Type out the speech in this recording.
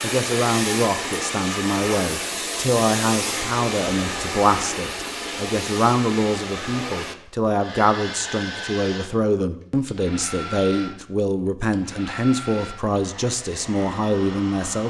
to get around a rock that stands in my way, till I have powder enough to blast it. I get around the laws of a people, till I have gathered strength to overthrow them. Confidence that they will repent and henceforth prize justice more highly than their self